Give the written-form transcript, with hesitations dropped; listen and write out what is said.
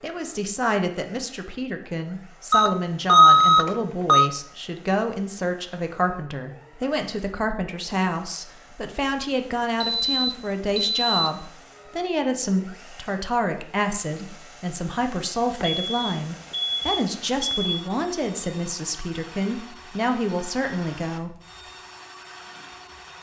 It was decided that Mr. Peterkin, Solomon John, and the little boys should go in search of a carpenter. They went to the carpenter's house, but found he had gone out of town for a day's job. Then he added some tartaric acid and some hypersulphate of lime. "That is just what he wanted," said Mrs. Peterkin. "Now he will certainly go."